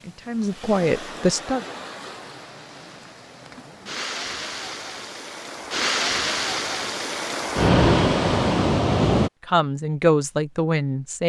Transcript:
In times of quiet, the start. Comes and goes like the wind,